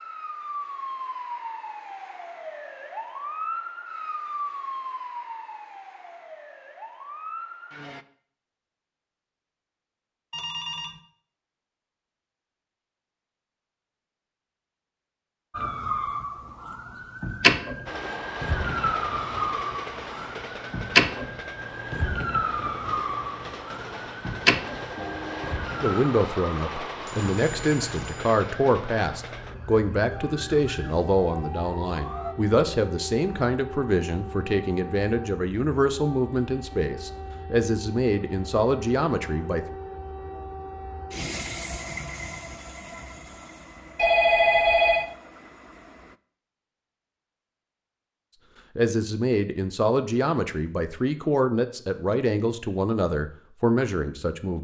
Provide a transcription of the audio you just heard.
The window thrown up, and the next instant a car tore past, going back to the station, although on the down line. We thus have the same kind of provision for taking advantage of a universal movement in space as is made in solid geometry by three coordinates at right angles to one another for measuring such movement.